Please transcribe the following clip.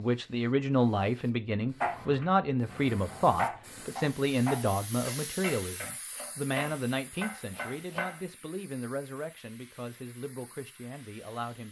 which the original life and beginning was not in the freedom of thought, but simply in the dogma of materialism. The man of the 19th century did not disbelieve in the resurrection because his liberal Christianity allowed him